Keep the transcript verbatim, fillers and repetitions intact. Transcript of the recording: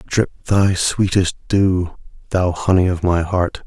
Drip thy sweetest dew, thou honey of my heart,